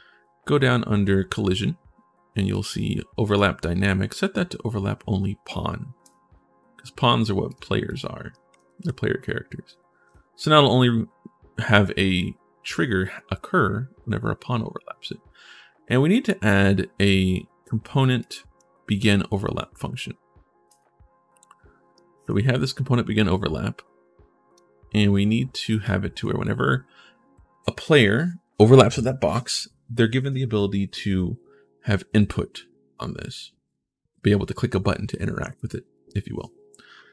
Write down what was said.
Go down under collision and you'll see overlap dynamic. Set that to overlap only pawn, because pawns are what players are. They're player characters. So now it'll only have a trigger occur whenever a pawn overlaps it. And we need to add a component begin overlap function. So we have this component begin overlap, and we need to have it to where whenever a player overlaps with that box, they're given the ability to have input on this, be able to click a button to interact with it, if you will.